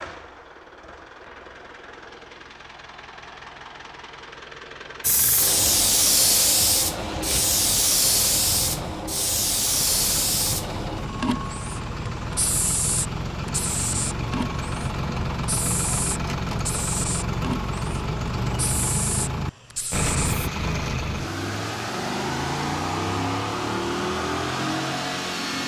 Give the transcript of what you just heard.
(no speech)